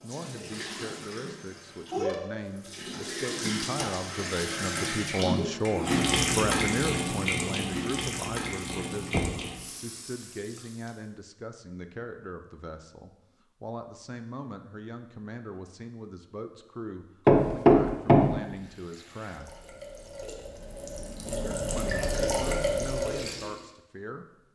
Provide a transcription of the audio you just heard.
Nor have these characteristics, which we have named, escaped the entire observation of the people on shore, for at the nearest point of land a group of idlers were visible, who stood gazing at and discussing the character of the vessel, while at the same moment her young commander was seen with his boat's crew hauling back from the landing to his craft. No land sharks to fear.